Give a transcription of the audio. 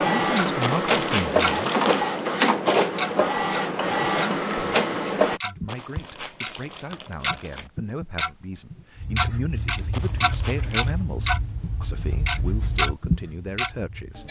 Different microphones in here. As the sound and migrate, it breaks out now and again, for no apparent reason, in communities of hitherto stay-at-home animals. Philosophy will still continue their researches.